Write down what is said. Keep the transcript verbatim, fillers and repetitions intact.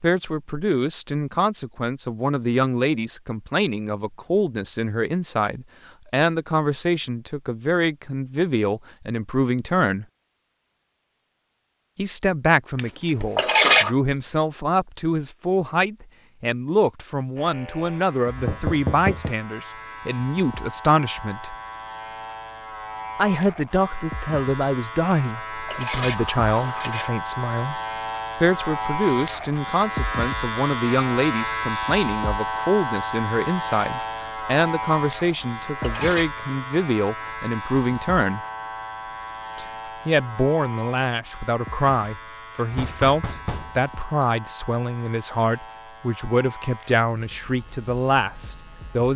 Parents were produced in consequence of one of the young ladies complaining of a coldness in her inside, and the conversation took a very convivial and improving turn. He stepped back from the keyhole, drew himself up to his full height, and looked from one to another of the three bystanders in mute astonishment. "I heard the doctor tell them I was dying," replied the child with a faint smile. Parents were produced in consequence of one of the young ladies complaining of a coldness in her inside, and the conversation took a very convivial and improving turn. He had borne the lash without a cry, for he felt that pride swelling in his heart which would have kept down a shriek to the last, though